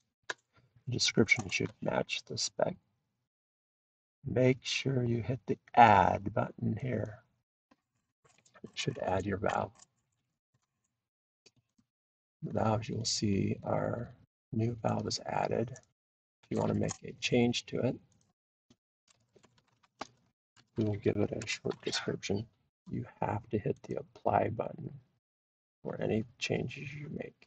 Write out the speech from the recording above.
The description should match the spec. Make sure you hit the add button here. It should add your valve. The valves, you'll see our new valve is added. If you want to make a change to it, we will give it a short description. You have to hit the apply button for any changes you make.